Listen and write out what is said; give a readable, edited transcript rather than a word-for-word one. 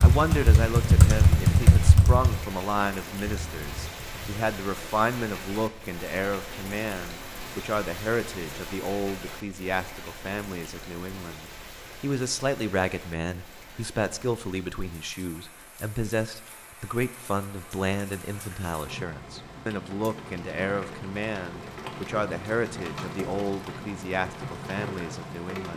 I wondered as I looked at him if he had sprung from a line of ministers who had the refinement of look and air of command which are the heritage of the old ecclesiastical families of New England. He was a slightly ragged man who spat skillfully between his shoes and possessed the great fund of bland and infantile assurance, and of look and air of command which are the heritage of the old ecclesiastical families of New England.